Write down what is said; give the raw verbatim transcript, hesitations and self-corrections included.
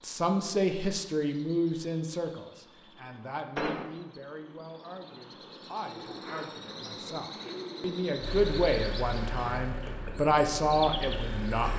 Some say history moves in circles, and that may be very well argued. I have argued it myself. It gave me a good way at one time, but I saw it would not